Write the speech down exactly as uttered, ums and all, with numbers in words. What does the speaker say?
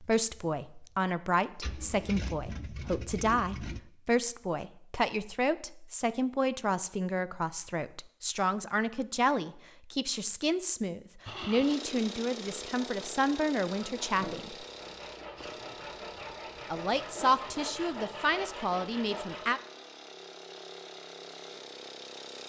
First boy, honor bright. Second boy, hope to die. First boy, cut your throat. Second boy draws finger across throat. Strong's Arnica Jelly keeps your skin smooth. No need to endure the discomfort of sunburn or winter chapping. A light, soft tissue of the finest quality made from ap-